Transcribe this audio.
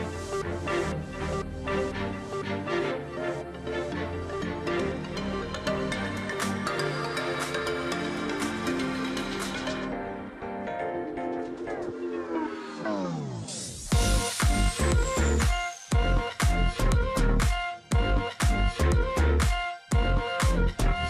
(no speech)